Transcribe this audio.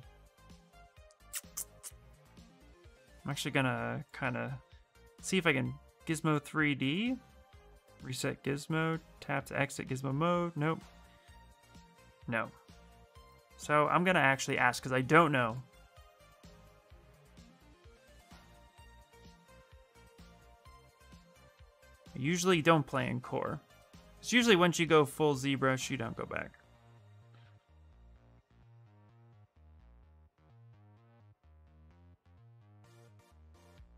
I'm actually gonna kind of see if I can Gizmo 3D. Reset Gizmo. Tap to exit Gizmo mode. Nope. No. So I'm gonna actually ask because I don't know. I usually don't play in core. It's usually once you go full ZBrush, you don't go back.